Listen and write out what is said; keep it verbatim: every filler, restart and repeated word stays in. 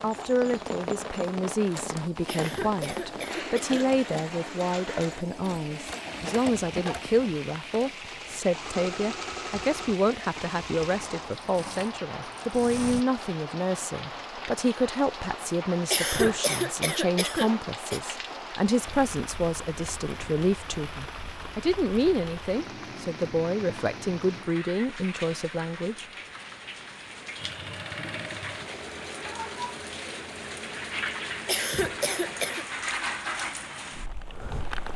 After a little his pain was eased and he became quiet, but he lay there with wide open eyes. "As long as I didn't kill you, Raffle," said Tavia, "I guess we won't have to have you arrested for false entry." The boy knew nothing of nursing, but he could help Patsy administer potions and change compresses, and his presence was a distinct relief to her. "I didn't mean anything," said the boy, reflecting good breeding in choice of language.